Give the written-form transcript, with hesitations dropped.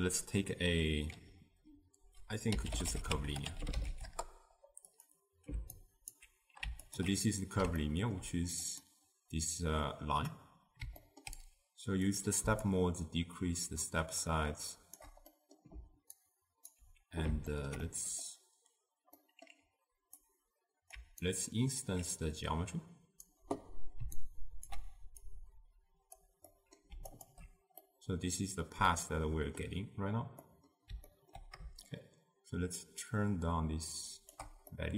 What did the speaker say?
Let's take I think just a curvilinear. So this is the curvilinear, which is this line. So use the step mode to decrease the step size, and let's instance the geometry. So this is the path that we're getting right now. Okay, so let's turn down this value.